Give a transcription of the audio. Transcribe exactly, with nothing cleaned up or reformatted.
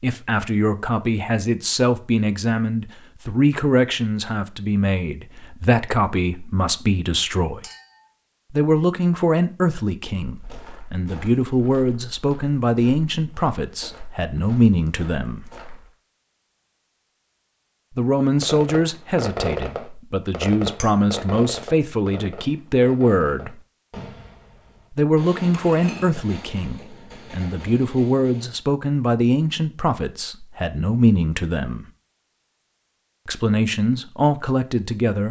If after your copy has itself been examined, three corrections have to be made. That copy must be destroyed. They were looking for an earthly king, and the beautiful words spoken by the ancient prophets had no meaning to them. The Roman soldiers hesitated, but the Jews promised most faithfully to keep their word. They were looking for an earthly king, and the beautiful words spoken by the ancient prophets had no meaning to them. Explanations, all collected together,